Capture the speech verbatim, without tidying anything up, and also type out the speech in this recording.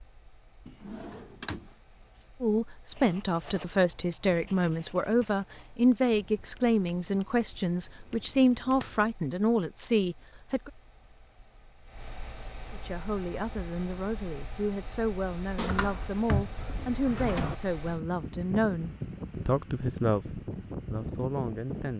All spent after the first hysteric moments were over, in vague exclaimings and questions, which seemed half frightened and all at sea, had creature wholly other than the Rosalie, who had so well known and loved them all, and whom they had so well loved and known. Talked of his love, love so long and tender.